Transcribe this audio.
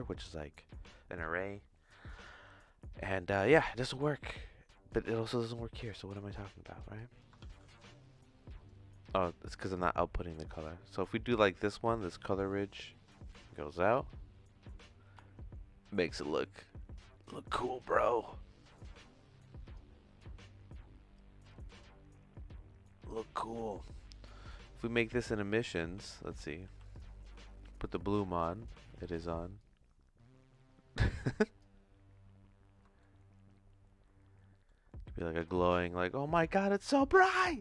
which is like an array. And yeah, it doesn't work. But it also doesn't work here, so what am I talking about, right? Oh, it's because I'm not outputting the color. So if we do like this one, this color ridge goes out. Makes it look cool, bro. Look cool. If we make this in emissions, let's see. Put the bloom on. It is on. Be like a glowing, like, oh my god, it's so bright!